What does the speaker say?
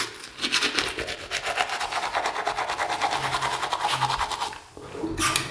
(no speech)